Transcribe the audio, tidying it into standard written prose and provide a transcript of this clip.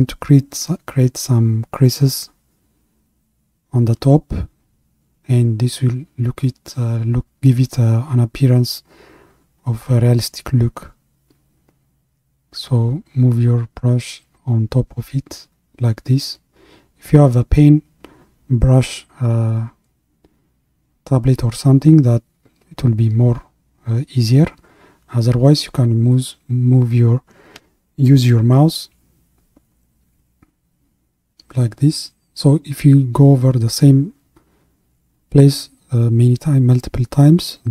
to create some creases on the top, and this will give it an appearance of a realistic look. So move your brush on top of it like this. If you have a pen, brush, tablet or something, that it will be more easier. Otherwise you can use your mouse like this. So if you go over the same place multiple times,